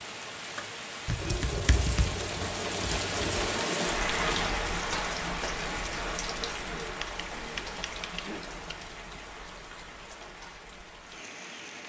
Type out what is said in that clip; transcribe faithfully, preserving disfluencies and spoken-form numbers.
(no speech)